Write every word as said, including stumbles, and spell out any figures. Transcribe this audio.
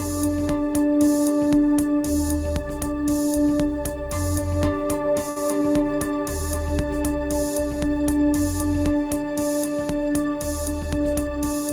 (no speech)